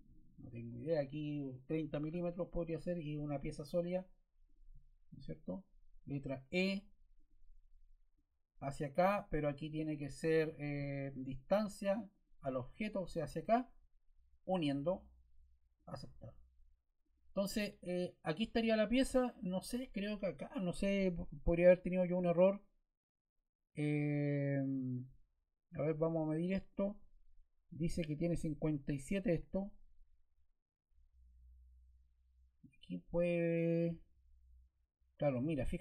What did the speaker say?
no tengo idea, aquí 30 milímetros podría ser, y una pieza sólida, ¿no es cierto? Letra E hacia acá, pero aquí tiene que ser distancia al objeto, o sea, hacia acá, uniendo, aceptar. Entonces, aquí estaría la pieza, no sé, creo que acá, no sé, podría haber tenido yo un error. A ver, vamos a medir esto. Dice que tiene 57 esto. Aquí puede... Claro, mira, fíjate.